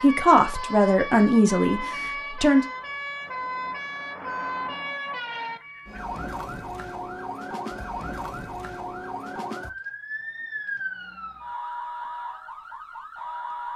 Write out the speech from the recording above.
He coughed rather uneasily, turned...